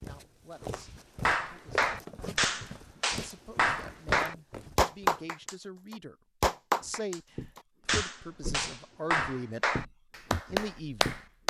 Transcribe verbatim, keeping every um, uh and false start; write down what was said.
Now, lettuce. Suppose that man be engaged as a reader, say, for the purposes of our agreement, in the evening,